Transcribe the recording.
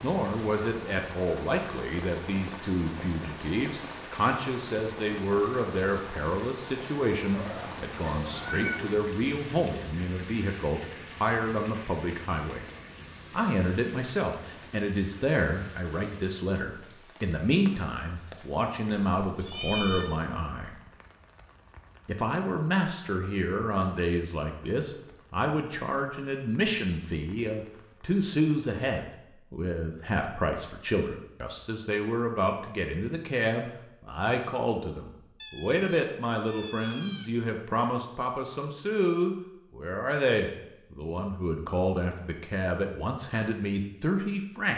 Nor was it at all likely that these two fugitives, conscious as they were of their perilous situation, had gone straight to their real home in a vehicle hired on the public highway. I entered it myself, and it is there I write this letter, in the meantime watching them out of the corner of my eye. If I were master here on days like this, I would charge an admission fee of 2 sous a head, with half price for children. Just as they were about to get into the cab, I called to them, "Wait a bit, my little friends. You have promised papa some sous. Where are they?" The one who had called after the cab at once handed me 30 francs.